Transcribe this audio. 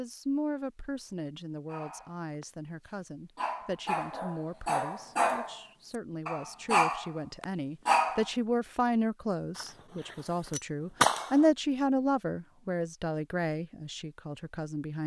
was more of a personage in the world's eyes than her cousin, that she went to more parties, which certainly was true if she went to any, that she wore finer clothes, which was also true, and that she had a lover, whereas Dolly Grey, as she called her cousin behind